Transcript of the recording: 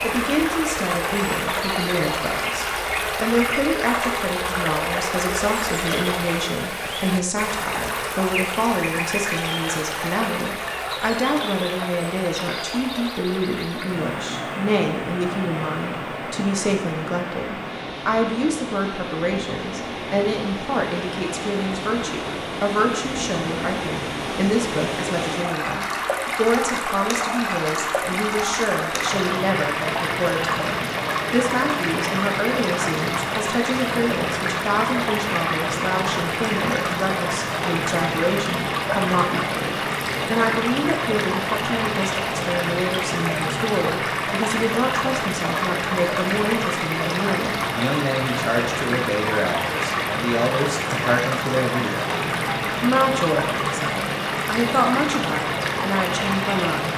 It begins instead of ending with the marriage vows, and though critic after critic of novels has exhausted his indignation and his satire over the folly of insisting on Lisa's finality, I doubt whether the hand is not too deeply rooted in English, nay, in the human mind, to be safely neglected. I abuse the word preparations, and it in part indicates Fielding's virtue, a virtue shown, I think, in this book as much as anywhere. Florence had promised to be his, and he was sure that she would never break her word to him. Miss Matthews, in her earlier scenes, has touches of greatness which 1,000 French novels lavishing candor and reckless exaggeration have not equaled. And I believe that Fielding kept her at a distance during the later scenes of the story, because he did not trust himself not to make her more interesting than Miriam. Young men he charged to obey their elders, and the elders to hearken to their leader. Mountjoy, he said, I have thought much about it, and I have changed my mind.